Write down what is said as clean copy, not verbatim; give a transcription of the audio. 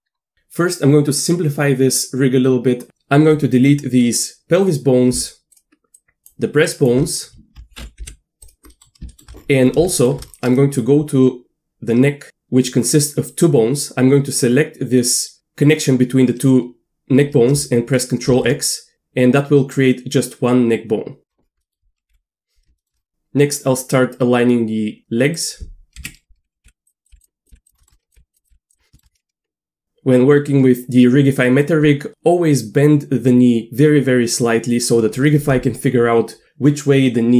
First, I'm going to simplify this rig a little bit. I'm going to delete these pelvis bones, the breastbones, and also I'm going to go to the neck, which consists of 2 bones. I'm going to select this connection between the 2 neck bones and press Ctrl X, and that will create just 1 neck bone. Next, I'll start aligning the legs. When working with the Rigify MetaRig, always bend the knee very, very slightly so that Rigify can figure out which way the knee